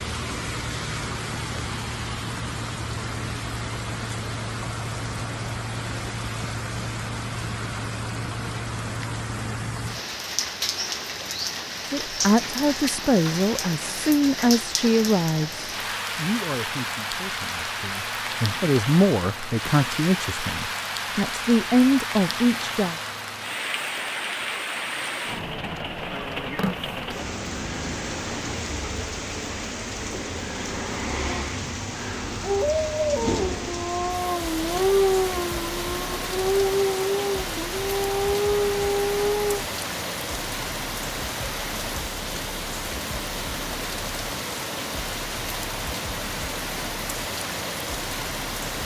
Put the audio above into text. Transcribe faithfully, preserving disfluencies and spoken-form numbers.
At her disposal as soon as she arrives. You are a thinking person, and what is more, a conscientious one. At the end of each day.